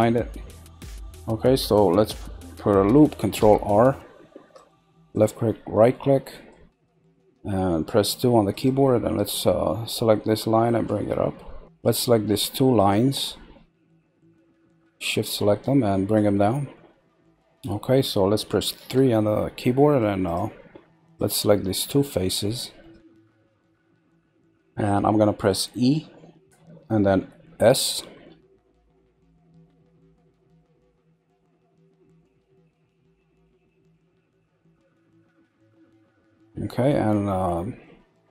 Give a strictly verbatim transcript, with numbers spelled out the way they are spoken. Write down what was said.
find it. Okay, so let's put a loop, control R, left click, right click, and press two on the keyboard, and let's uh, select this line and bring it up. Let's select these two lines, shift select them and bring them down. Okay, so let's press three on the keyboard, and uh, let's select these two faces, and I'm gonna press E and then S. Okay, and um,